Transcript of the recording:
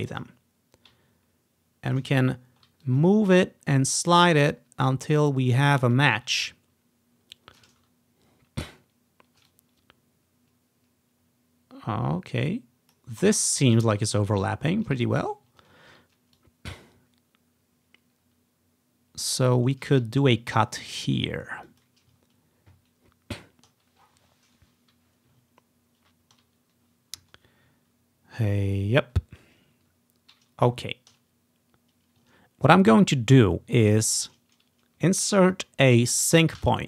them. And we can move it and slide it until we have a match. Okay, this seems like it's overlapping pretty well. So we could do a cut here. Hey, yep. Okay. What I'm going to do is insert a sync point.